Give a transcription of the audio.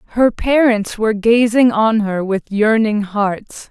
Her parents were gazing on her with yearning hearts.